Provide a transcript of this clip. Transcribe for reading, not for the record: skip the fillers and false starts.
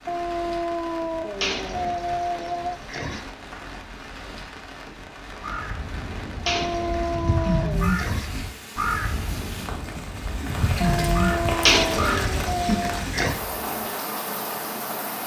(no speech)